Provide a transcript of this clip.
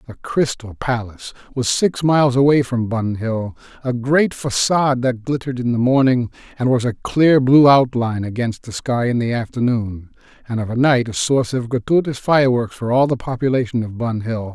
The Crystal Palace was 6 miles away from Bun Hill, a great facade that glittered in the morning and was a clear blue outline against the sky in the afternoon, and of a night a source of gratuitous fireworks for all the population of Bun Hill.